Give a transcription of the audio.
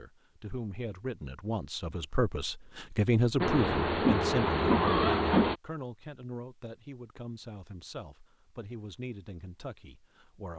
to whom he had written at once of his purpose, giving his approval and sending him. Colonel Kenton wrote that he would come south himself, but he was needed in Kentucky, where